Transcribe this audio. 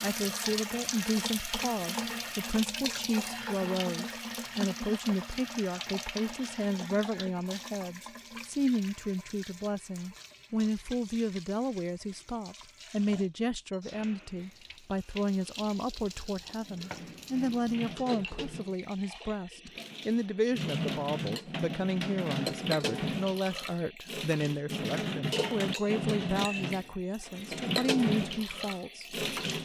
After a suitable and decent pause, the principal chiefs arose, and approaching the patriarch, they placed his hands reverently on their heads, seeming to entreat a blessing, when in full view of the Delawares he stopped, and made a gesture of amity by throwing his arm upward toward heaven, and then letting it fall impulsively on his breast. In the division of the baubles, the cunning Huron discovered no less art than in their selection, where gravely bowed his acquiescence to what he knew to be false.